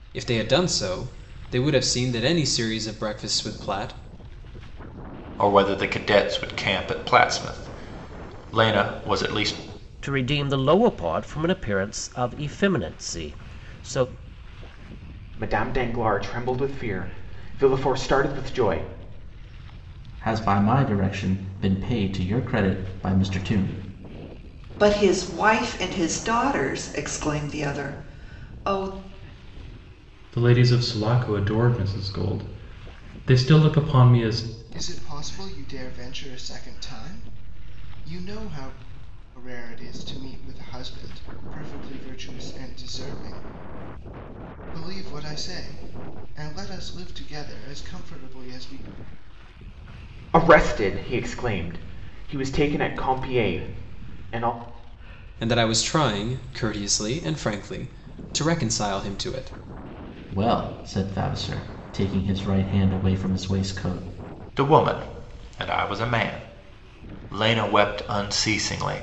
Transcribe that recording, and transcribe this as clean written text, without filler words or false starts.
If they had done so, they would have seen that any series of breakfasts with Platt, or whether the cadets would camp at Plattsmouth, Lena was at least to redeem the lower part from an appearance of effeminacy. So Madame Danglars trembled with fear. Villefort started with joy. Has by my direction been paid to your credit by Mr. Toon. But his wife and his daughters, exclaimed the other. Oh, the ladies of Sulaco adored Mrs. Gold. They still look upon me as... Is it possible you dare venture a second time? You know how rare it is to meet with a husband, perfectly virtuous and deserving. Believe what I say, and let us live together as comfortably as we... Arrested, he exclaimed. He was taken at Compiègne, and that I was trying, courteously and frankly, to reconcile him to it. Well, said Vavasor, taking his right hand away from his waistcoat. The woman, and I was a man. Lena wept unceasingly.